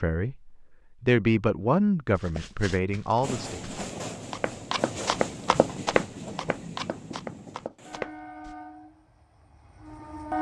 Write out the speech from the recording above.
prairie, there be but one government pervading all the states.